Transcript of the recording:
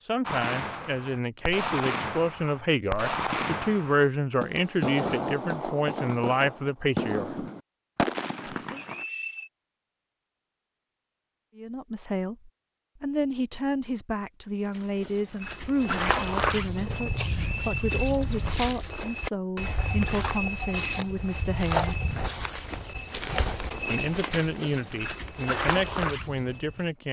Sometimes, as in the case of the expulsion of Hagar, the two versions are introduced at different points in the life of the patriarch. You're not Miss Hale. And then he turned his back to the young ladies and threw himself with an effort, but with all his heart and soul, into a conversation with Mr. Hale. An independent unity in the connection between the different accounts